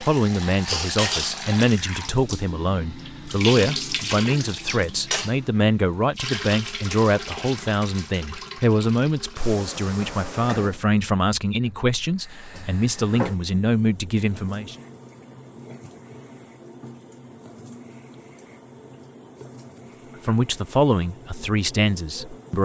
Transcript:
Following the man to his office and managing to talk with him alone, the lawyer, by means of threats, made the man go right to the bank and draw out the whole 1,000 then. There was a moment's pause during which my father refrained from asking any questions, and Mr. Lincoln was in no mood to give information. From which the following are 3 stanzas.